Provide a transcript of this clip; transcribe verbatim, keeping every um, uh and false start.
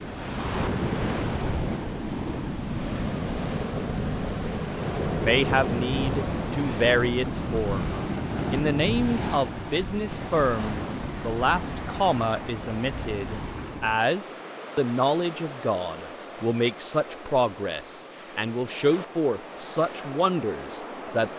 may have need to vary its form. In the names of business firms, the last comma is omitted, as the knowledge of God will make such progress and will show forth such wonders that